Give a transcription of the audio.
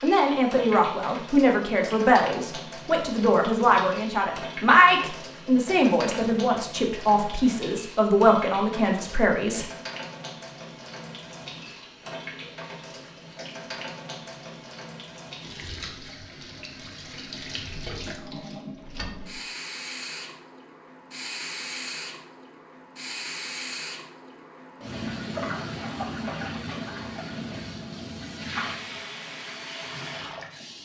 And then Anthony Rockwell, who never cared for bells, went to the door of his library and shouted, "Mike!" in the same voice that had once chipped off pieces of the welkin on the Kansas prairies.